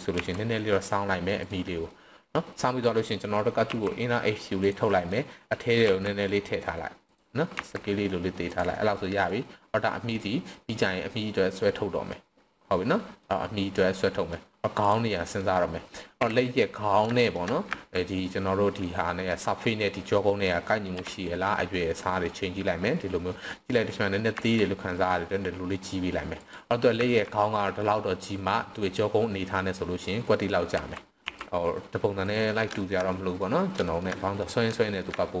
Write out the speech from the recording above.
ဆိုလို့ရှိရင်နည်းနည်းလေးတော့စောင်းလိုက်မယ်အမီလေးကိုနော်စောင်းပြီးတော့လို့ရှိရင်ကျွန်တော်တို့ကသူ့ကို inner edge hue လေးထုတ်လိုက်မယ်အထဲတွေကိုနည်းနည်းလေးထည့်ထားလိုက်နော်စကေးလေးလိုလေးတည်ထားလိုက်အဲ့လောက်ဆိုရပြီအော်ဒါအမီဒီပြီးကြရင်အမီအတွက်ဆွဲထုတ်တော့မယ်ဟုတ်ပြီနော်အမီအတွက်ဆွဲထုတ်မယ်ခေါင်းနေရစဉ်းစားရမယ်အော်လက်ရဲ့ခေါင်းနဲ့ပေါ့နော်ဒီကျွန်တော်တို့ဒီဟာနဲ့ surface နဲ့ဒီကြောကုန်းနဲ့ကိုက်ညီမှုရှိရလားအရွယ်အစားတွေချိန်ကြည့်လိုက်မယ်ဒီလိုမျိုးကြည့်လိုက်တစ်ချိန်နည်းနည်းသေးတယ်လို့ခံစားရတယ်တဲ့လူလေးကြီးပေးလိုက်မယ်အော်တော့လက်ရဲ့ခေါင်းကတော့ဒီလောက်တော့ကြီးမှသူ့ကြောကုန်းအနေထားနဲ့ဆိုလို့ရှိရင်ကွက်တီလောက်ကြာမယ်ဟိုတပုံတန်နဲ့လိုက်တူကြတော့မလို့ပေါ့နော်ကျွန်တော်နဲ့ဘောင်းတော့ဆွဲနဲ့သူကပို